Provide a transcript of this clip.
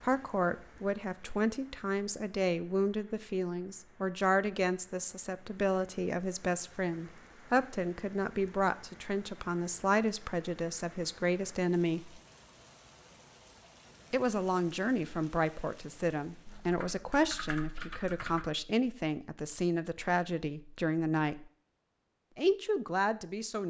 Harcourt would have 20 times a day wounded the feelings, or jarred against the susceptibility of his best friend. Upton could not be brought to trench upon the slightest prejudice of his greatest enemy. It was a long journey from Bryport to Sidham, and it was a question if he could accomplish anything at the scene of the tragedy during the night. "Ain't you glad to be so